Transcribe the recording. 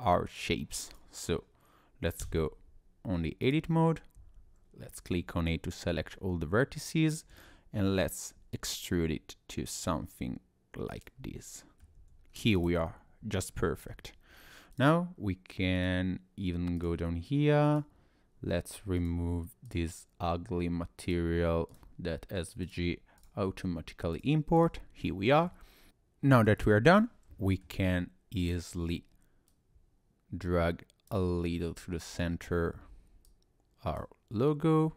our shapes. So let's go on the edit mode. Let's click on it to select all the vertices, and let's extrude it to something like this. Here we are, just perfect. Now we can even go down here. Let's remove this ugly material that SVG automatically import. Here we are. Now that we are done, we can easily drag a little to the center our logo.